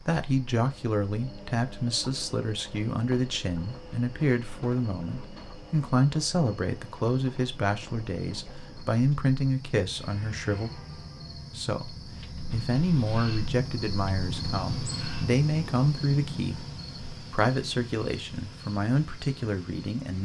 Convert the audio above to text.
That he jocularly tapped Mrs. Sliderskew under the chin, and appeared, for the moment, inclined to celebrate the close of his bachelor days by imprinting a kiss on her shriveled. So, if any more rejected admirers come, they may come through the key. Private circulation, for my own particular reading and